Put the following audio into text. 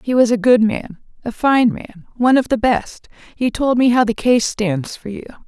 He was a good man, a fine man, one of the best. He told me how the case stands for you.